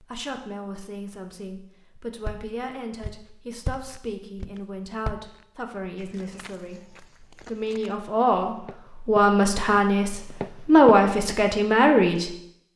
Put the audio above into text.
I thought Mel was saying something, but when Pierre entered, he stopped speaking and went out. Suffering is necessary. The meaning of all. One must harness. My wife is getting married.